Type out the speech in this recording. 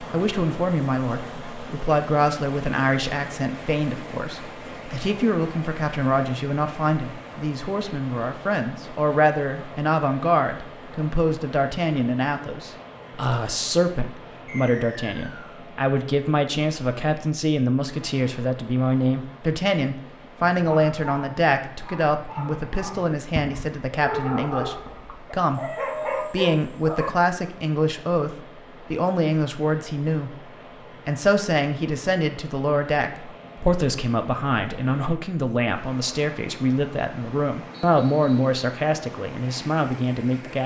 "I wish to inform you, my lord," replied Groslow with an Irish accent, feigned of course, "that if you were looking for Captain Rogers you would not find him. These horsemen were our friends, or rather an avant-garde, composed of D'Artagnan and Athos." "Ah, a serpent!" muttered D'Artagnan. "I would give my chance of a captaincy in the Musketeers for that to be my name." D'Artagnan, finding a lantern on the deck, took it up, and with a pistol in his hand he said to the captain in English, "Come," being, with the classic English oath, the only English words he knew. And so saying, he descended to the lower deck. Porthos came up behind, and unhooking the lamp on the staircase relit that in the room. He smiled more and more sarcastically, and his smile began to make the